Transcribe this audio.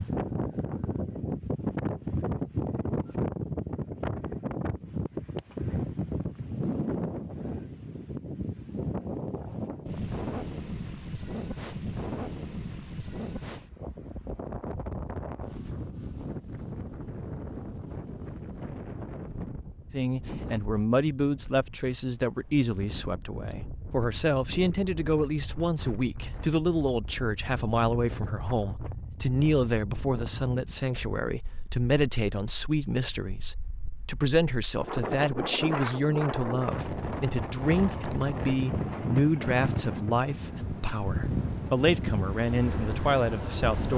And where muddy boots left traces that were easily swept away. For herself, she intended to go at least once a week to the little old church half a mile away from her home, to kneel there before the sunlit sanctuary, to meditate on sweet mysteries, to present herself to that which she was yearning to love, and to drink, it might be, new draughts of life and power. A latecomer ran in from the twilight of the south door.